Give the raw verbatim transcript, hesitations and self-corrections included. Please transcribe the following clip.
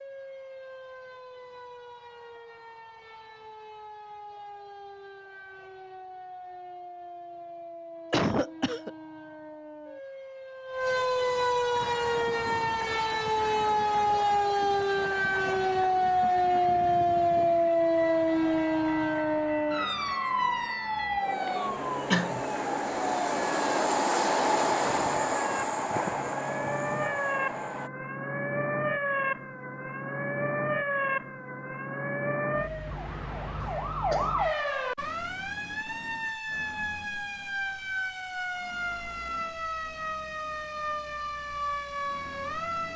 (no speech)